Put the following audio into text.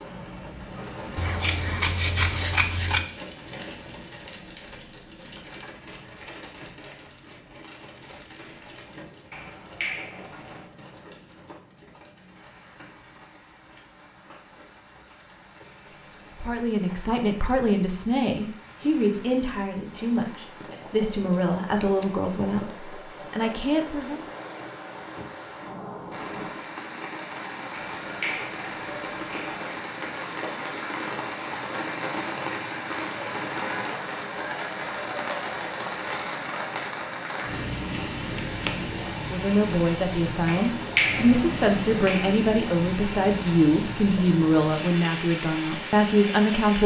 Partly in excitement, partly in dismay. He reads entirely too much. This to Marilla as the little girls went out. And I can't prevent. Were there no boys at the asylum? Did Mrs. Spencer bring anybody over besides you? Continued Marilla when Matthew had gone out. Matthew's unaccountable